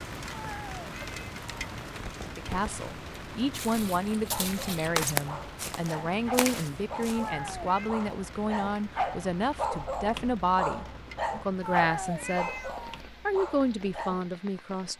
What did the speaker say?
The castle, each one wanting the queen to marry him, and the wrangling and bickering and squabbling that was going on was enough to deafen a body. Looked on the grass and said, "Are you going to be fond of me, Crossed